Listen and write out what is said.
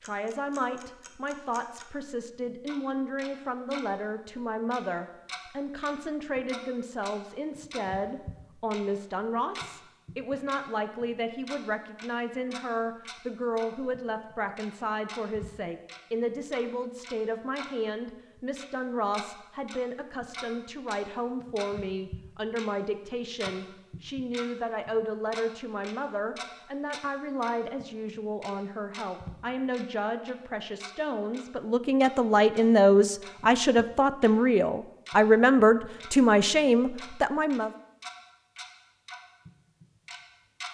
Try as I might, my thoughts persisted in wandering from the letter to my mother and concentrated themselves instead on Miss Dunross. It was not likely that he would recognize in her the girl who had left Brackenside for his sake. In the disabled state of my hand, Miss Dunross had been accustomed to write home for me under my dictation. She knew that I owed a letter to my mother and that I relied as usual on her help. I am no judge of precious stones, but looking at the light in those, I should have thought them real. I remembered, to my shame, that my mother